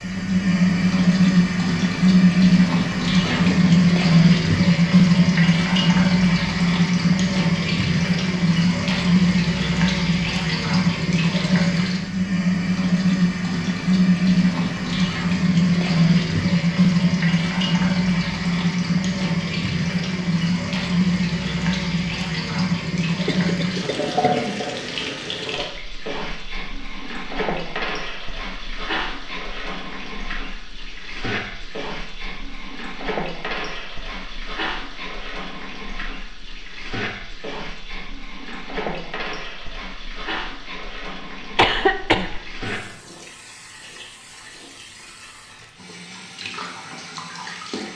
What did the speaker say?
(no speech)